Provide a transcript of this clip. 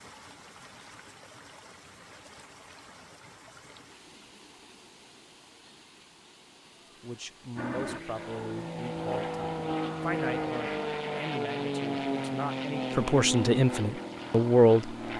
which most properly we call time. Finite or any magnitude is not any proportion to infinite. The world